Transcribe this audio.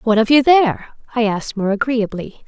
"What have you there?" I asked more agreeably.